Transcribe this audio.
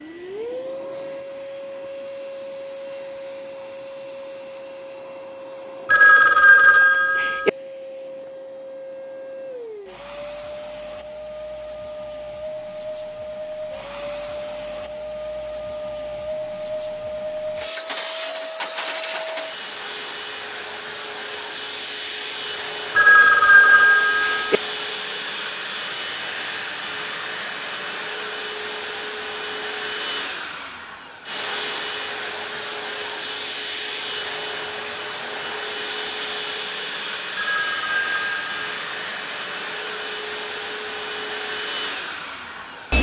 (no speech)